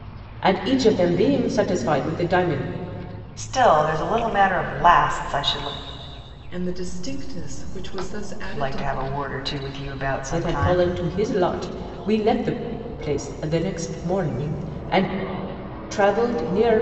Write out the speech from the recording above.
and each of them being satisfied with the diamond. Still, there's a little matter of lasts I should and the distinctness which was thus added. I'd like to have a word or two with you about sometime. It had fallen to his lot. We left the place the next morning and traveled near